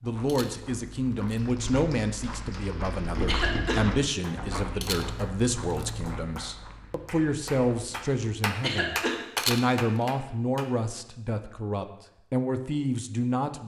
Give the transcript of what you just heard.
The Lord's is a kingdom in which no man seeks to be above another. Ambition is of the dirt of this world's kingdoms. Look for yourselves treasures in heaven, where neither moth nor rust doth corrupt, and where thieves do not